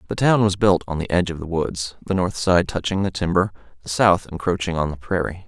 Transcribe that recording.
The town was built on the edge of the woods, the north side touching the timber, the south encroaching on the prairie.